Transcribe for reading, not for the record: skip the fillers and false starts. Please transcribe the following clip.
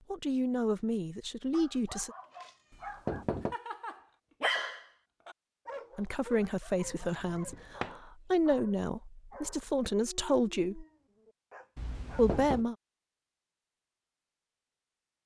What do you know of me that should lead you to... And covering her face with her hands, I know now. Mr. Thornton has told you. Well, bear